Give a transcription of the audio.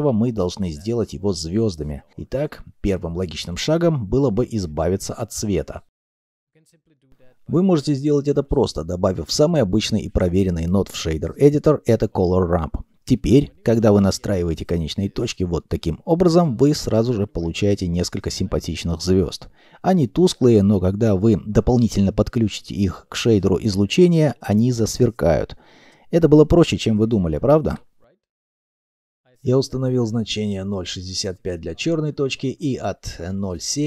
мы должны сделать его звездами. Итак, первым логичным шагом было бы избавиться от света. Вы можете сделать это просто, добавив самый обычный и проверенный нод в Shader Editor, это Color Ramp. Теперь, когда вы настраиваете конечные точки вот таким образом, вы сразу же получаете несколько симпатичных звезд. Они тусклые, но когда вы дополнительно подключите их к шейдеру излучения, они засверкают. Это было проще, чем вы думали, правда? Я установил значение 0.65 для черной точки и от 0.7